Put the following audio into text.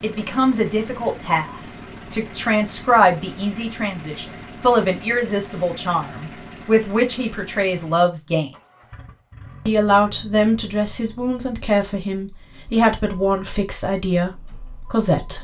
It becomes a difficult task to transcribe the easy transition, full of an irresistible charm, with which he portrays love's game. He allowed them to dress his wounds and care for him. He had but one fixed idea: Cosette.